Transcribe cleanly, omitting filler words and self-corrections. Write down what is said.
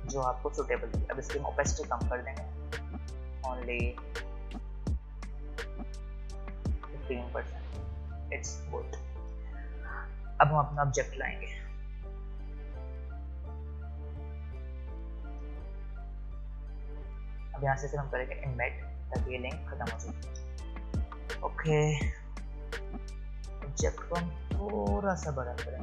जो आपको सुटेबल लगे। अब इसकी ओपेसिटी कम कर देंगे, ओनली 15%। It's good. अब हम अपना ऑब्जेक्ट लाएंगे, अब यहाँ से हम करेंगे इनमेट ताकि ये लिंक खत्म हो जाए। ओके, ऑब्जेक्ट को हम थोड़ा सा बड़ा करें,